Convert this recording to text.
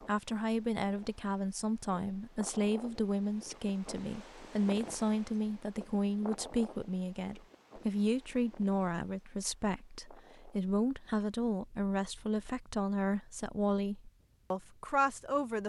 After I had been out of the cabin some time, a slave of the women's came to me, and made sign to me that the Queen would speak with me again. If you treat Nora with respect, it won't have at all a restful effect on her, said Wally. Crossed over the